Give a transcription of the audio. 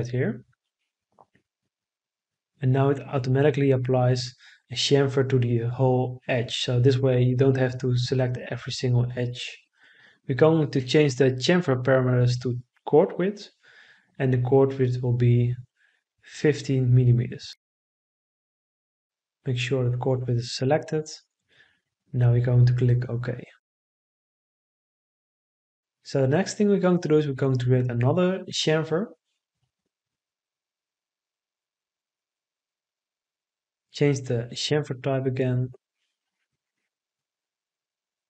here. And now it automatically applies a chamfer to the whole edge. So this way you don't have to select every single edge. We're going to change the chamfer parameters to chord width, and the chord width will be 15 millimeters. Make sure that chord width is selected. Now we're going to click OK. So the next thing we're going to do is we're going to create another chamfer. Change the chamfer type again.